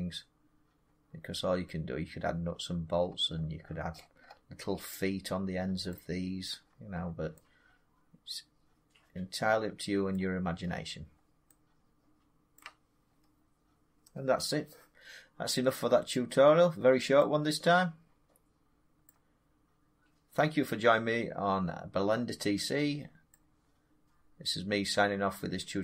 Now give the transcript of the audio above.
things, because all you can do, you could add nuts and bolts, and you could add little feet on the ends of these, you know, but it's entirely up to you and your imagination. And that's it. That's enough for that tutorial. Very short one this time. Thank you for joining me on Blender TC. This is me signing off with this tutorial.